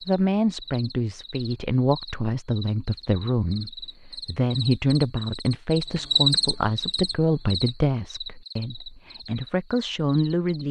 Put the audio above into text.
The man sprang to his feet and walked twice the length of the room. Then he turned about and faced the scornful eyes of the girl by the desk, and Freckles shone luridly